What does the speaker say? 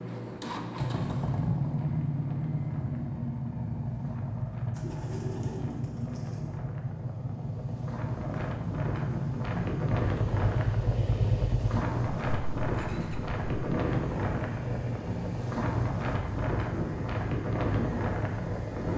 (no speech)